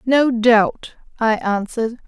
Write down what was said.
"No doubt," I answered.